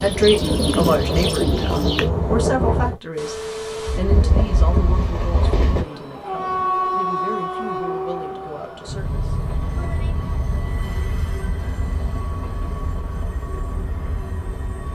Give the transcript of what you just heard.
At Drayton, a large neighboring town, were several factories, and into these all the working girls were willing to make cover, leaving very few who were willing to go out to service.